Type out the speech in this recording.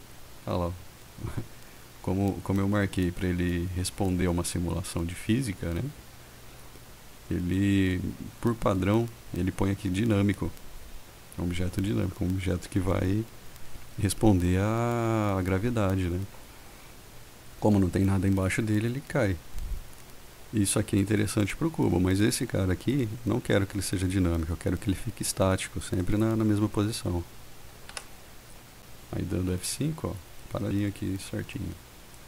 Olha lá. Como eu marquei para ele responder uma simulação de física, né? Ele, por padrão, ele põe aqui dinâmico. Um objeto dinâmico, um objeto que vai responder à gravidade, né? Como não tem nada embaixo dele, ele cai. Isso aqui é interessante para o cubo, mas esse cara aqui, não quero que ele seja dinâmico, eu quero que ele fique estático, sempre na mesma posição. Aí dando F5, ó, paradinho aqui certinho.